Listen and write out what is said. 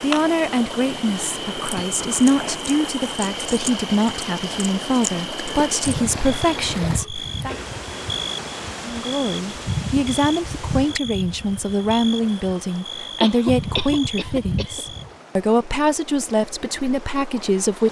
The honor and greatness of Christ is not due to the fact that he did not have a human father, but to his perfections. In glory, he examined the quaint arrangements of the rambling building and their yet quainter fittings. A passage was left between the packages of which